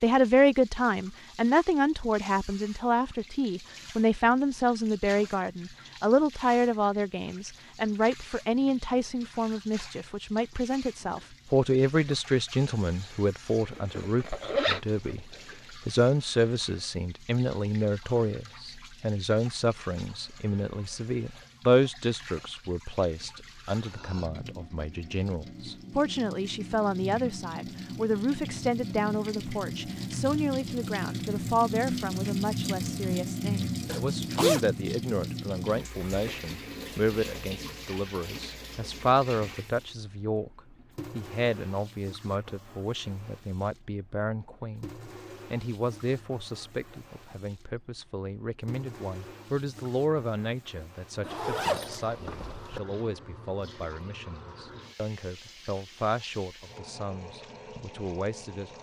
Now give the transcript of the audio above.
They had a very good time, and nothing untoward happened until after tea, when they found themselves in the berry garden, a little tired of all their games, and ripe for any enticing form of mischief which might present itself. For to every distressed gentleman who had fought under Rupert or Derby, his own services seemed eminently meritorious, and his own sufferings eminently severe. Those districts were placed under the command of major generals. Fortunately, she fell on the other side, where the roof extended down over the porch, so nearly to the ground that a fall therefrom was a much less serious thing. It was true that the ignorant and ungrateful nation murmured against its deliverers. As father of the Duchess of York, he had an obvious motive for wishing that there might be a barren queen, and he was therefore suspected of having purposefully recommended one. For it is the law of our nature that such fits of excitement shall always be followed by remissions. Dunkirk fell far short of the sums which were wasted